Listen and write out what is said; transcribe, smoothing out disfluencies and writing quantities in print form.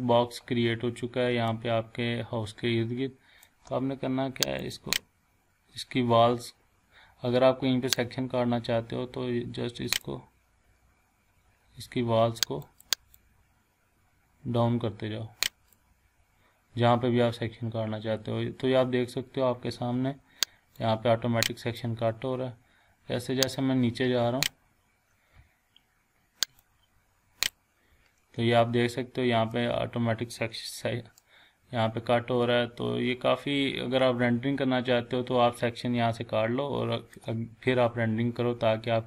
Box create हो चुका है यहाँ पे आपके हाउस के इर्द गिर्द। तो आपने करना क्या है, इसकी वॉल्स, अगर आप कहीं पे सेक्शन काटना चाहते हो तो जस्ट इसकी वॉल्स को डाउन करते जाओ जहाँ पे भी आप सेक्शन काटना चाहते हो। तो ये आप देख सकते हो आपके सामने यहाँ पे ऑटोमेटिक सेक्शन काट हो रहा है। जैसे जैसे मैं नीचे जा रहा हूँ तो ये आप देख सकते हो यहाँ पे ऑटोमेटिक सेक्शन यहाँ पे कट हो रहा है। तो ये काफ़ी, अगर आप रेंडरिंग करना चाहते हो तो आप सेक्शन यहाँ से काट लो और फिर आप रेंडरिंग करो ताकि आप